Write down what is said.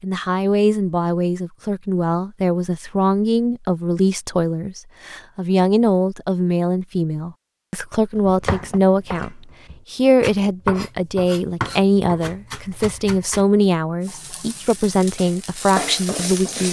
In the highways and byways of Clerkenwell there was a thronging of released toilers, of young and old, of male and female. As Clerkenwell takes no account. Here it had been a day like any other, consisting of so many hours, each representing a fraction of the weekly